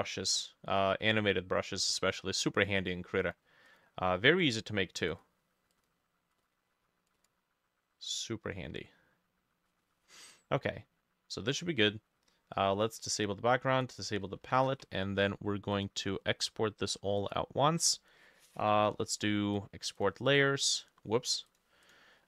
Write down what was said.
brushes, animated brushes especially, super handy in Krita. Very easy to make too. Super handy. Okay, so this should be good. Let's disable the background, disable the palette, and then we're going to export this all at once. Let's do export layers. Whoops.